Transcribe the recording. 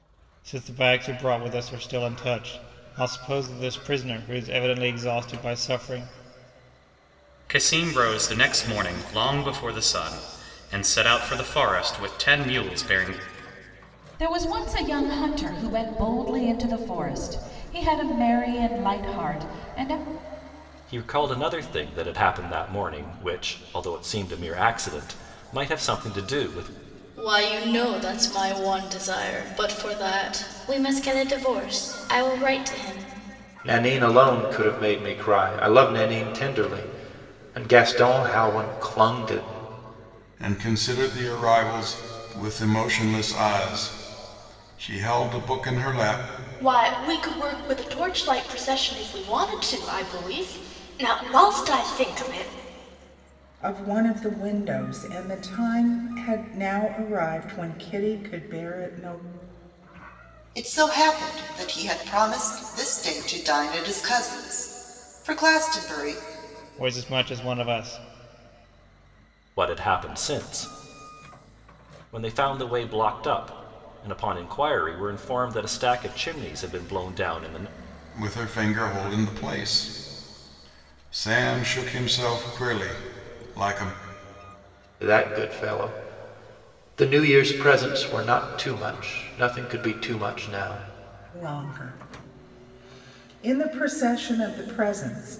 Since the bags we brought with us are still untouched, I'll suppose that this prisoner, who is evidently exhausted by suffering—" Cassim rose the next morning long before the sun, and set out for the forest with 10 mules bearing— There was once a young hunter who went boldly into the forest. He had a merry and light heart, and He recalled another thing that had happened that morning, which, although it seemed a mere accident, might have something to do with— Why, you know that's my one desire. But for that, we must get a divorce. I will write to him. Nanine alone could have made me cry. I love Nanine tenderly. And Gaston, how one clung to— And considered the arrivals with emotionless eyes. She held a book in her lap. Why, we could work with a torchlight procession if we wanted to, I believe. Now, whilst I think of it— Of one of the windows, and the time had now arrived when Kitty could bear it no— It so happened that he had promised this day to dine at his cousin's, for Glastonbury was as much as one of us. What had happened since? When they found the way blocked up, and upon inquiry were informed that a stack of chimneys had been blown down in the— With her finger holding the place. Sam shook himself queerly, like that good fellow. The New Year's presents were not too much. Nothing could be too much now. Longer. In the procession of the presents,